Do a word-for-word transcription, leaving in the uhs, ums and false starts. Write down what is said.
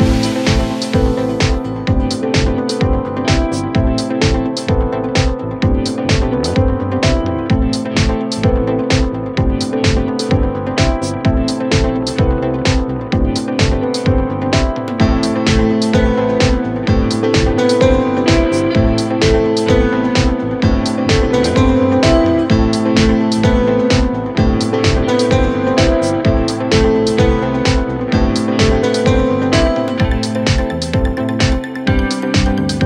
(no speech)